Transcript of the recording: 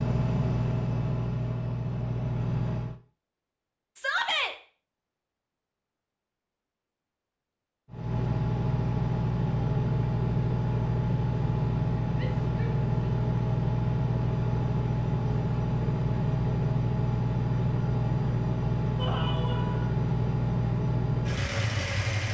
Stop it!